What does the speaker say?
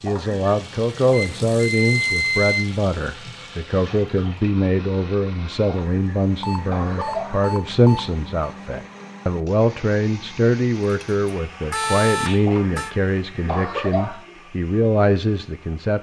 He is allowed cocoa and sardines with bread and butter. The cocoa can be made over in acetylene Bunsen burner, part of Simpson's outfit. I have a well-trained, sturdy worker with the quiet meaning that carries conviction. He realizes the conception